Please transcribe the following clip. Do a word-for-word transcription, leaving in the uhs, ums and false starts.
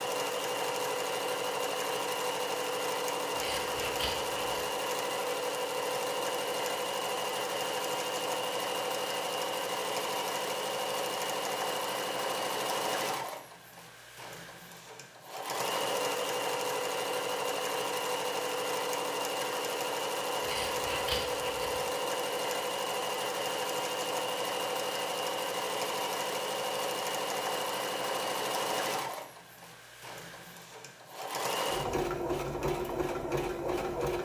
(no speech)